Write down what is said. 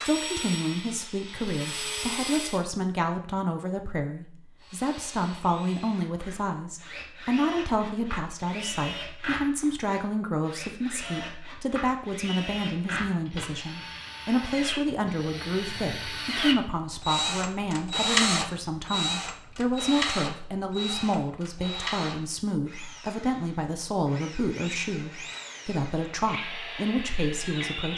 Still continuing his fleet career, the headless horseman galloped on over the prairie, Zeb Stump following only with his eyes, and not until he had passed out of sight behind some straggling groves of mesquite did the backwoodsman abandon his kneeling position. In a place where the underwood grew thick, he came upon a spot where a man had remained for some time. There was no turf, and the loose mold was baked hard and smooth, evidently by the sole of a boot or shoe. Get up at a trot, in which pace he was approaching.